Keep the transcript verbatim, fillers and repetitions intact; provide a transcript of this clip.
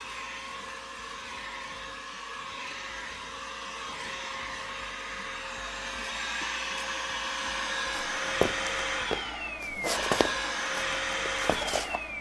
(no speech)